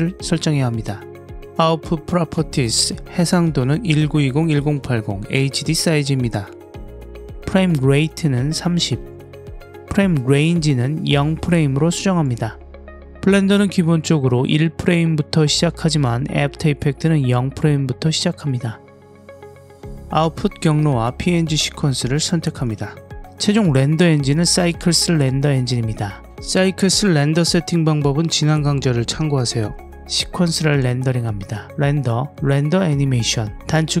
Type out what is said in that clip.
설정해야 합니다. 아웃풋 프로퍼티스 해상도는 1920x1080 HD 사이즈입니다. 프레임 레이트는 30, 프레임 레인지는 0프레임으로 수정합니다. 블렌더는 기본적으로 1프레임부터 시작하지만 애프터 이펙트는 0프레임부터 시작합니다. 아웃풋 경로와 PNG 시퀀스를 선택합니다. 최종 렌더 엔진은 사이클스 렌더 엔진입니다. 사이클스 렌더 세팅 방법은 지난 강좌를 참고하세요. 시퀀스를 렌더링합니다. 렌더 애니메이션, 단축